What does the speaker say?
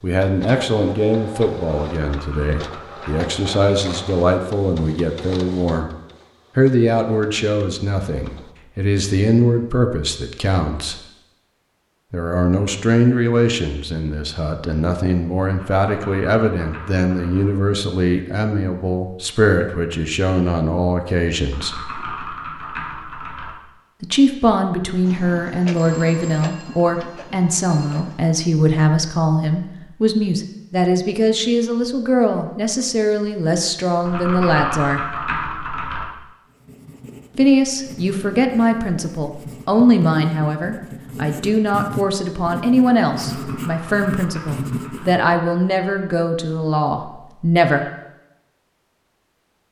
We had an excellent game of football again today. The exercise is delightful and we get very warm. Here the outward show is nothing. It is the inward purpose that counts. There are no strained relations in this hut, and nothing more emphatically evident than the universally amiable spirit which is shown on all occasions. The chief bond between her and Lord Ravenel, or Anselmo, as he would have us call him, was music. That is because she is a little girl, necessarily less strong than the lads are. Phineas, you forget my principle. Only mine, however. I do not force it upon anyone else. My firm principle, that I will never go to the law. Never.